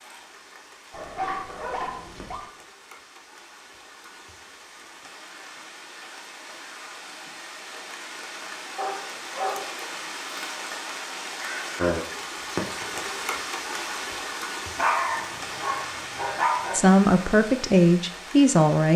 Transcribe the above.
Some are perfect age, he's all right.